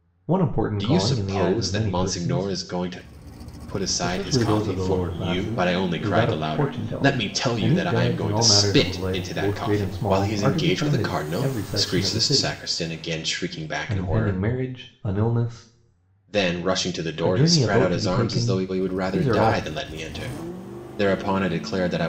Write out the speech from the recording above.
One important calling in the eyes of many Christians. Do you suppose that Monsignor is going to put aside his coffee for you? But I only cried aloud. Let me tell you that I am going to spit into that coffee. While he is engaged with the cardinal, screeched the sacristan, again shrieking back in horror. Marriage, an illness. Then, rushing to the door, he spread out his arms as though he would rather die than let me enter. Thereupon I declared that I